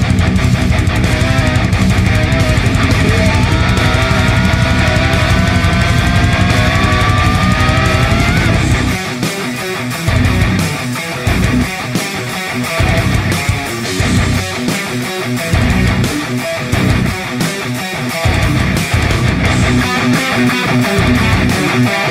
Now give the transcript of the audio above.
(no speech)